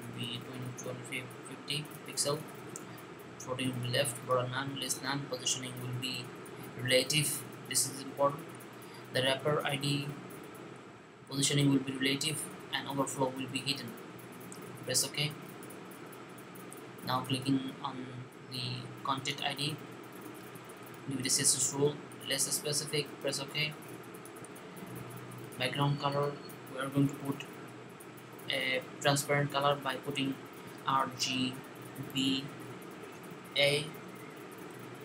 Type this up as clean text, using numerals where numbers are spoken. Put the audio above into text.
be 250 pixel. Floating will be left, but none less none positioning will be relative. This is important. The wrapper ID positioning will be relative and overflow will be hidden. Press OK. Now clicking on the content ID, give the CSS rule less specific, press OK. Background color, we are going to put a transparent color by putting RGBA.